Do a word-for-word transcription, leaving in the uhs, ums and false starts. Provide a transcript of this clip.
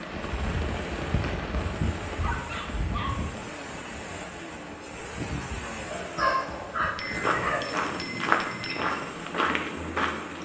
(no speech)